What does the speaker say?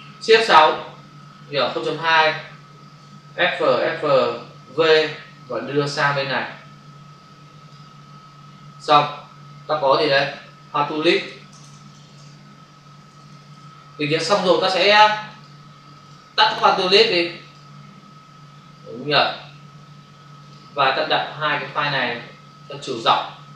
Chia F6 nhỏ 0.2 F, V và đưa sang bên này. Xong, ta có gì đây? How to list. Thực hiện xong rồi ta sẽ tắt How to list đi. Đúng nhỉ? Và ta đặt hai cái file này cho chủ dòng.